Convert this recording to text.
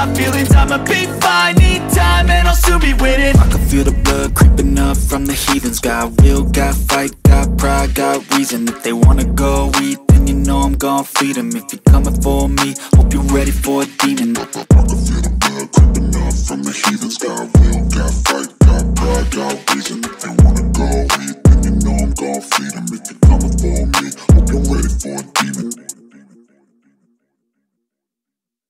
feelings, I'ma be fine. Need time and I'll soon be winning. I can feel the blood creeping up from the heathens. Got will, got fight, got pride, got reason. If they wanna go eat, then you know I'm gon' feed them. If you're coming for me, hope you're ready for a demon. I can feel the blood creeping up from the heathens. Got will, got fight, got pride, got reason. If they wanna go eat, then you know I'm gon' feed them. If you're coming for me, hope you're ready for a demon.